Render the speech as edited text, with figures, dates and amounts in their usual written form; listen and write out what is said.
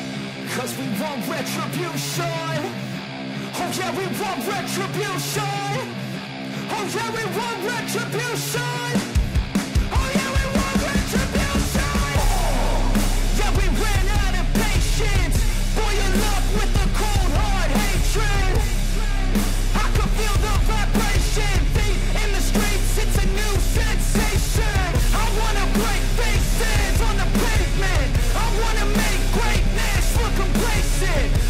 Cause we want retribution. Oh yeah, we want retribution. Oh yeah, we want retribution. Oh yeah, we want retribution. Yeah, we ran out of patience. Boil up with the cold hard hatred. I can feel the vibration. Feet in the streets, it's a new sensation. I wanna break faces on the pavement. I wanna make greatness look complacent.